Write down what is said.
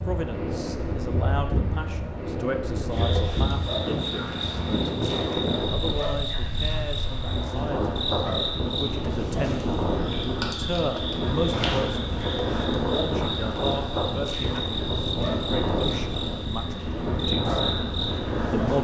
Providence has allowed the passions to exercise a powerful influence over us. Otherwise, the cares and anxieties with which it is attended would deter most persons from launching their bark of earthly happiness on the great ocean of matrimonial duty. The